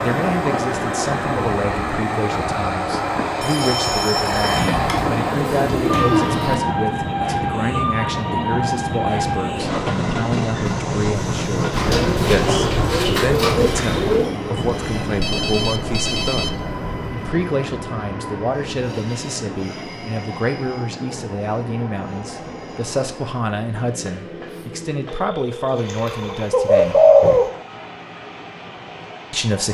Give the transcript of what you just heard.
There may have existed something of a lake in pre-glacial times, through which the river ran, but it undoubtedly owes its present width to the grinding action of the irresistible icebergs and the piling up of debris on the shore. Yes, then we tell of what complaint the bull monkeys have done. In pre-glacial times, the watershed of the Mississippi and of the great rivers east of the Allegheny Mountains, the Susquehanna and Hudson, extended probably farther north than it does today.